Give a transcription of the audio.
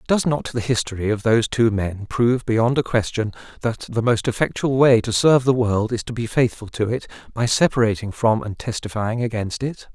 Does not the history of those two men prove beyond a question that the most effectual way to serve the world is to be faithful to it by separating from and testifying against it?